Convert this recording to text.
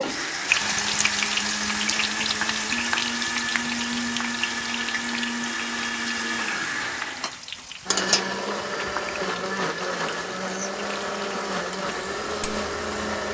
(no speech)